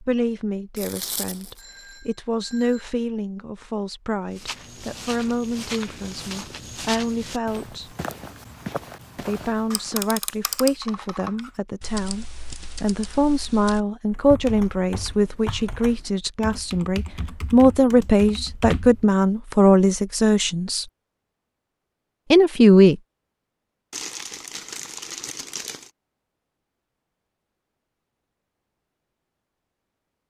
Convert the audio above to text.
Believe me, dearest friend, it was no feeling of false pride that for a moment influenced me. I only felt they found Sir Ratcliffe waiting for them at the town, and the fond smile and cordial embrace with which he greeted Glastonbury more than repaid that good man for all his exertions. In a few weeks,